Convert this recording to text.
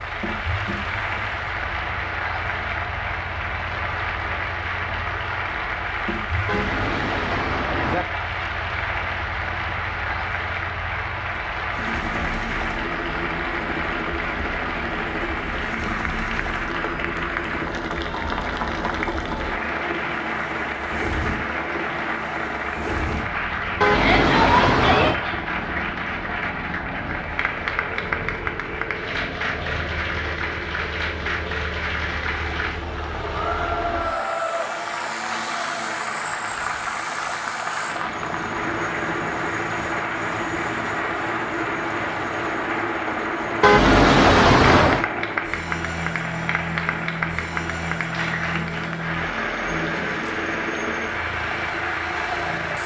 (no speech)